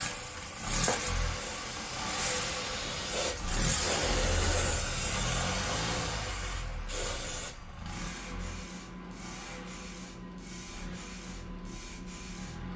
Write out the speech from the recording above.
(no speech)